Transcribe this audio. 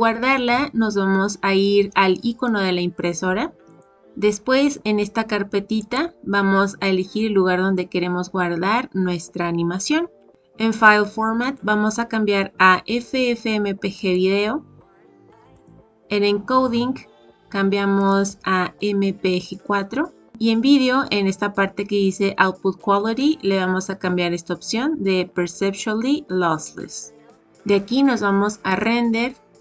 Guardarla, nos vamos a ir al icono de la impresora. Después, en esta carpetita, vamos a elegir el lugar donde queremos guardar nuestra animación. En File Format vamos a cambiar a FFmpeg Video. En Encoding cambiamos a MPG4. Y en Video, en esta parte que dice Output Quality, le vamos a cambiar esta opción de Perceptually Lossless. De aquí nos vamos a Render